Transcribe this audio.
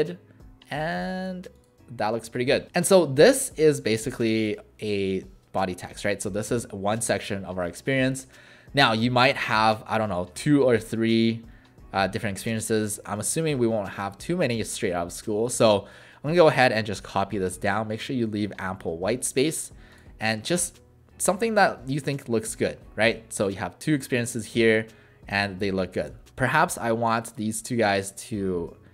and that looks pretty good. And so this is basically a body text, right? So this is one section of our experience. Now you might have, I don't know, 2 or 3 different experiences. I'm assuming we won't have too many straight out of school. So I'm gonna go ahead and just copy this down. Make sure you leave ample white space and just something that you think looks good, right? So you have 2 experiences here and they look good. Perhaps I want these 2 guys to